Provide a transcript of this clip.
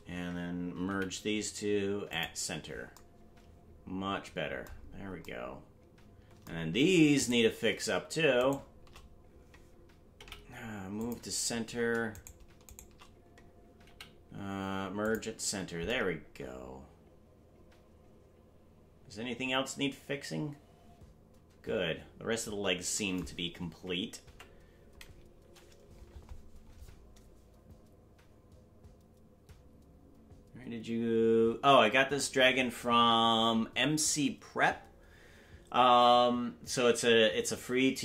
And then merge these two at center. Much better. There we go. And then these need to fix up too. Move to center. Merge at center. There we go. Does anything else need fixing? Good. The rest of the legs seem to be complete. Where did you... Oh, I got this dragon from MC Prep. So it's a free